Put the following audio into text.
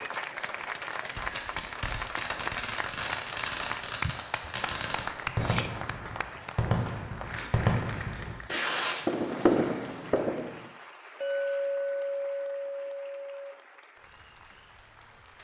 (no speech)